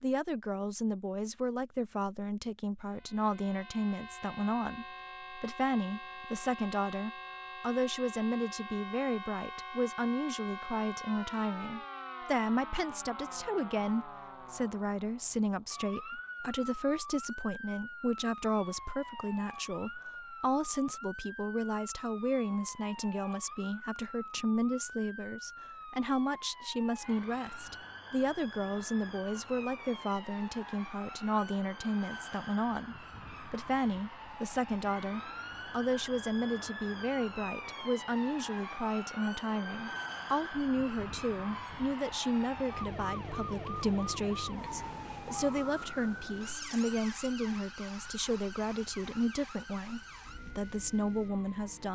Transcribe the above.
The other girls and the boys were like their father in taking part in all the entertainments that went on, but Fanny, the second daughter, although she was admitted to be very bright, was unusually quiet and retiring. "There, my pen stubbed its toe again," said the writer, sitting up straight. After the first disappointment, which after all was perfectly natural, all sensible people realized how weary Miss Nightingale must be after her tremendous labors, and how much she must need rest. The other girls and the boys were like their father in taking part in all the entertainments that went on, but Fanny, the second daughter, although she was admitted to be very bright, was unusually quiet and retiring. All who knew her, too, knew that she never could abide public demonstrations, so they left her in peace and began sending her things to show their gratitude in a different way that this noble woman has done.